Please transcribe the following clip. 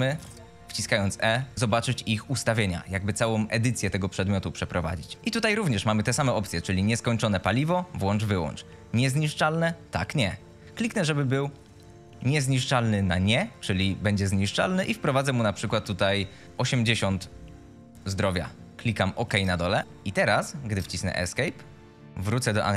wciskając E, zobaczyć ich ustawienia, jakby całą edycję tego przedmiotu przeprowadzić. I tutaj również mamy te same opcje, czyli nieskończone paliwo, włącz, wyłącz. Niezniszczalne, tak, nie. Kliknę, żeby był niezniszczalny na nie, czyli będzie zniszczalny i wprowadzę mu na przykład tutaj 80 zdrowia. Klikam OK na dole i teraz, gdy wcisnę Escape, wrócę do